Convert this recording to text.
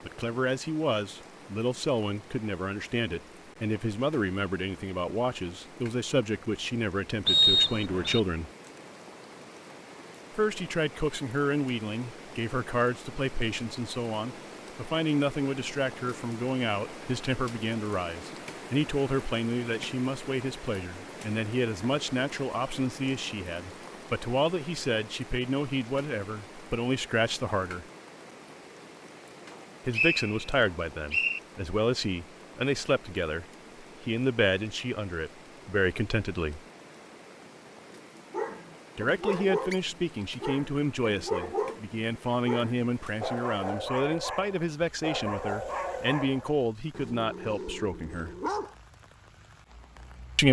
But clever as he was, little Selwyn could never understand it. And if his mother remembered anything about watches, it was a subject which she never attempted to explain to her children. First he tried coaxing her and wheedling, gave her cards to play patience and so on, but finding nothing would distract her from going out, his temper began to rise, and he told her plainly that she must wait his pleasure, and that he had as much natural obstinacy as she had. But to all that he said she paid no heed whatever, but only scratched the harder. His vixen was tired by then, as well as he, and they slept together, he in the bed and she under it, very contentedly. Directly he had finished speaking, she came to him joyously, began fawning on him and prancing around him, so that in spite of his vexation with her, and being cold, he could not help stroking her.